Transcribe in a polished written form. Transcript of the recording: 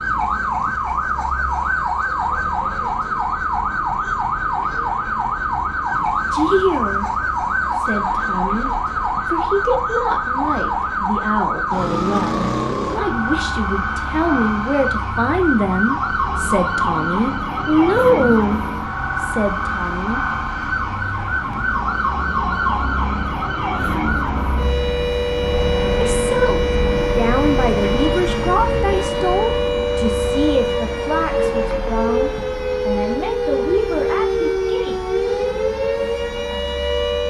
"Dear," said Tommy, for he did not like the owl very well. "I wish you would tell me where to find them," said Tommy. "No," said Tommy. "Myself, down by the weaver's croft I stole to see if the flax was brown, and I met the weaver at his gate."